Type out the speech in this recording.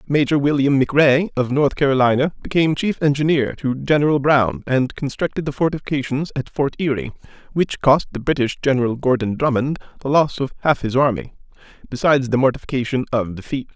Major William McRae of North Carolina became chief engineer to General Brown and constructed the fortifications at Fort Erie, which cost the British General Gordon Drummond the loss of half his army, besides the mortification of defeat.